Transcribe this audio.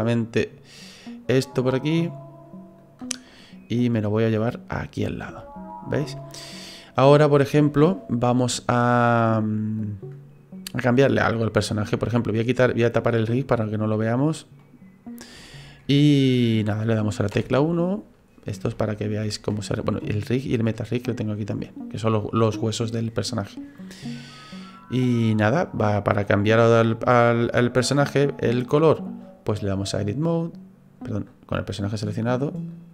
esto por aquí y me lo voy a llevar aquí al lado. ¿Veis? Ahora, por ejemplo, vamos a cambiarle algo al personaje. Por ejemplo, voy a tapar el rig para que no lo veamos. Y nada, le damos a la tecla 1. Esto es para que veáis cómo se... Bueno, el rig y el meta rig lo tengo aquí también, que son los huesos del personaje. Y nada, para cambiar al personaje el color, pues le damos a Edit Mode, perdón, con el personaje seleccionado.